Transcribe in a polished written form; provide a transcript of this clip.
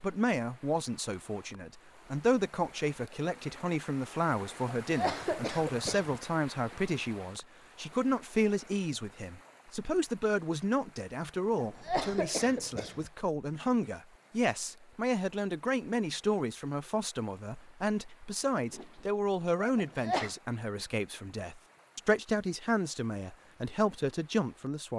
But Maya wasn't so fortunate, and though the cockchafer collected honey from the flowers for her dinner and told her several times how pretty she was, she could not feel at ease with him. Suppose the bird was not dead after all, but only senseless with cold and hunger. Yes, Maya had learned a great many stories from her foster mother, and, besides, they were all her own adventures and her escapes from death. Stretched out his hands to Maya and helped her to jump from the swallow.